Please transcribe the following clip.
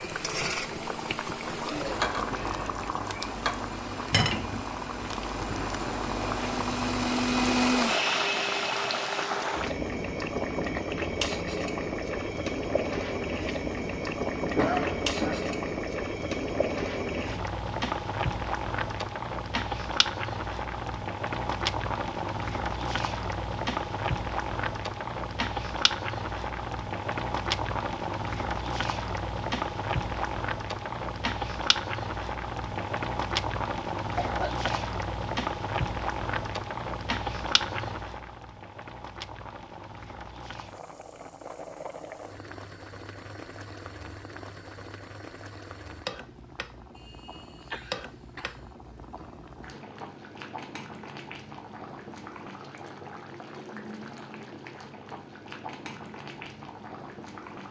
(no speech)